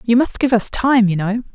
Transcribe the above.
You must give us time, you know.